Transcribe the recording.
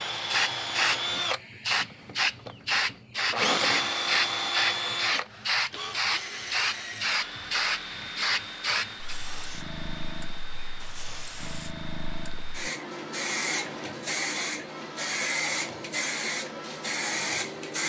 (no speech)